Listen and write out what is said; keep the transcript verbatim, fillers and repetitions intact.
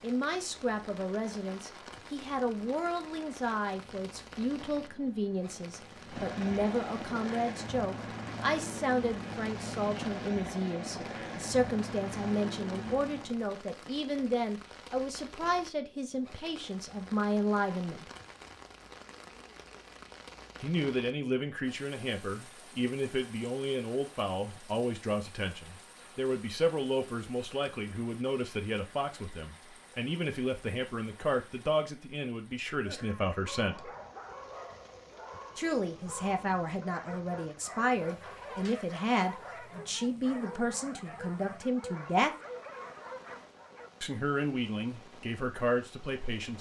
In my scrap of a residence, he had a worldling's eye for its futile conveniences, but never a comrade's joke. I sounded Frank Saltram in his ears, a circumstance I mentioned in order to note that even then I was surprised at his impatience of my enlivenment. He knew that any living creature in a hamper, even if it be only an old fowl, always draws attention. There would be several loafers most likely who would notice that he had a fox with him, and even if he left the hamper in the cart, the dogs at the inn would be sure to sniff out her scent. Truly, his half hour had not already expired, and if it had, would she be the person to conduct him to death? Her and wheedling, gave her cards to play patience